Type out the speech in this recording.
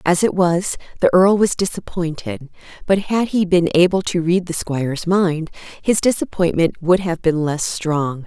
As it was, the Earl was disappointed, but had he been able to read the squire's mind, his disappointment would have been less strong.